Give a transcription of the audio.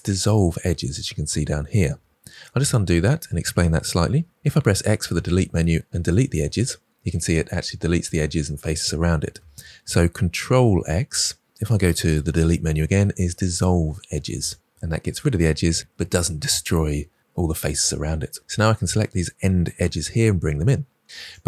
dissolve edges, as you can see down here. I'll just undo that and explain that slightly. If I press X for the delete menu and delete the edges, you can see it actually deletes the edges and faces around it. So Control X, if I go to the delete menu again, is dissolve edges, and that gets rid of the edges but doesn't destroy all the faces around it. So now I can select these end edges here and bring them in.